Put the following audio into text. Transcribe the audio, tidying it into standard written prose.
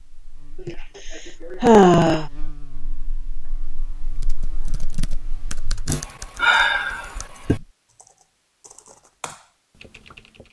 (no speech)